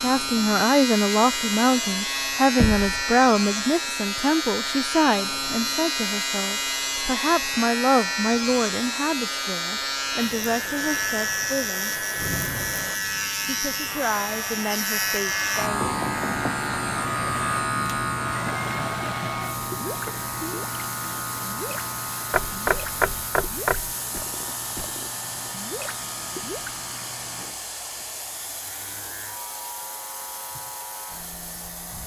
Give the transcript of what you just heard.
Casting her eyes on the lofty mountain, having on its brow a magnificent temple, she sighed, and said to herself, "Perhaps my love, my lord, inhabits there," and directed her steps thither. She kisses her eyes, and then her face fell.